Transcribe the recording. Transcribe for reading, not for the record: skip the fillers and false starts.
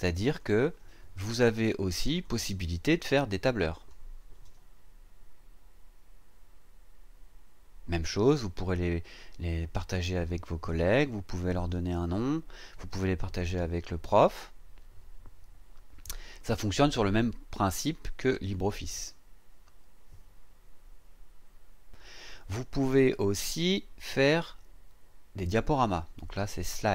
C'est-à-dire que vous avez aussi possibilité de faire des tableurs. Même chose, vous pourrez les partager avec vos collègues, vous pouvez leur donner un nom, vous pouvez les partager avec le prof. Ça fonctionne sur le même principe que LibreOffice. Vous pouvez aussi faire des diaporamas. Donc là, c'est slide.